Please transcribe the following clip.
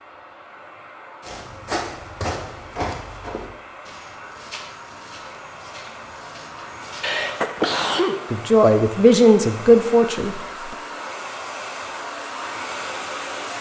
With joy, with visions of good fortune.